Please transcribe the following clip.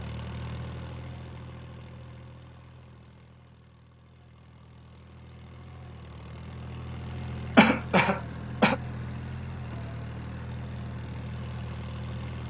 (no speech)